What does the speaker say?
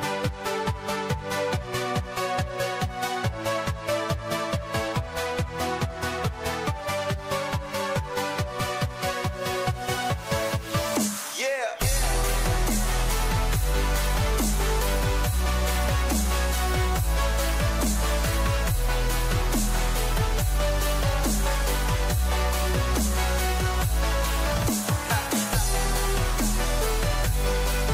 (no speech)